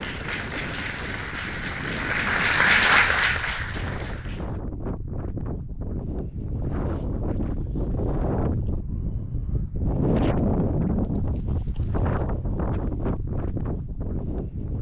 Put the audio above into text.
(no speech)